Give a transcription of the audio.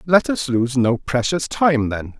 Let us lose no precious time then.